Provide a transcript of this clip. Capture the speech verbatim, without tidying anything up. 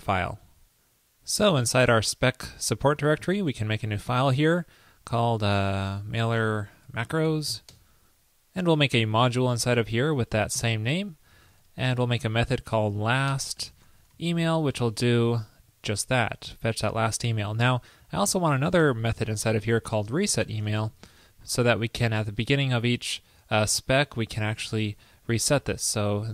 file. So inside our spec support directory, we can make a new file here called uh, mailer macros, and we'll make a module inside of here with that same name, and we'll make a method called last email, which will do just that, fetch that last email. Now, I also want another method inside of here called reset email, so that we can, at the beginning of each uh, spec, we can actually reset this. So